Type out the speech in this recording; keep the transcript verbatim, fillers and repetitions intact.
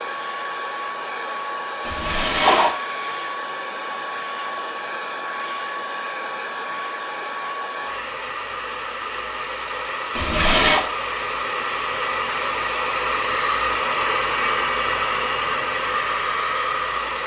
(no speech)